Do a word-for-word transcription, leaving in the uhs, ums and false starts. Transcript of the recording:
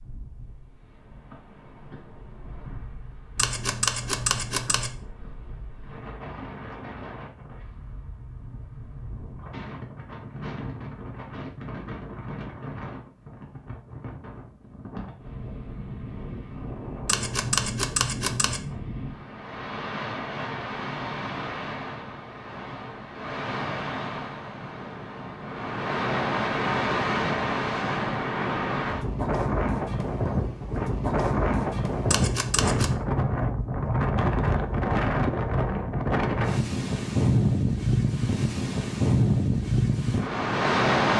(no speech)